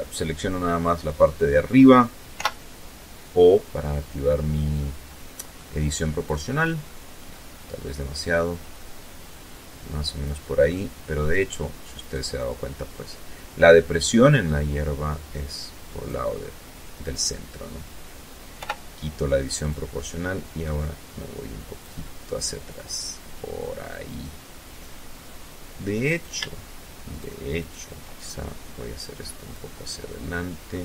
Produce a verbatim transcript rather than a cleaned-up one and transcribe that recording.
selecciono nada más la parte de arriba, o para activar mi edición proporcional, tal vez demasiado, más o menos por ahí, pero de hecho, si ustedes se han dado cuenta, pues la depresión en la hierba es por el lado de, del centro, ¿no? Quito la edición proporcional y ahora me voy un poquito hacia atrás, por ahí. De hecho, de hecho, quizá voy a hacer esto un poco hacia adelante.